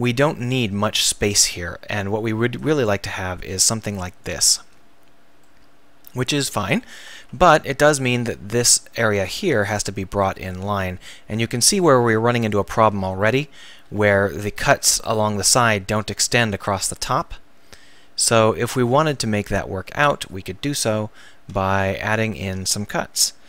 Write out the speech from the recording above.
we don't need much space here, and what we would really like to have is something like this, which is fine, but it does mean that this area here has to be brought in line, and you can see where we're running into a problem already, where the cuts along the side don't extend across the top. So if we wanted to make that work out, we could do so by adding in some cuts.